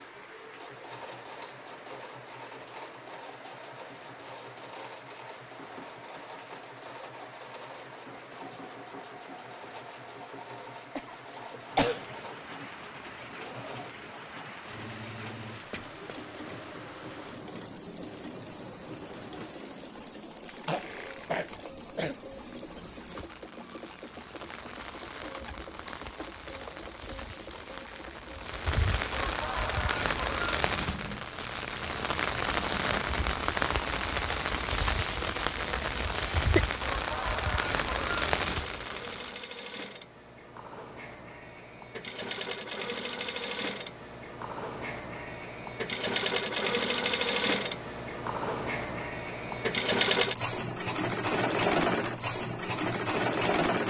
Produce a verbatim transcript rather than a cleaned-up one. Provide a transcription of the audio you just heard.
(no speech)